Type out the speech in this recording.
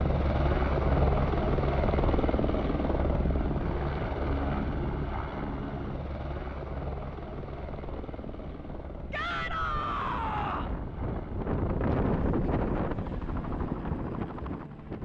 (no speech)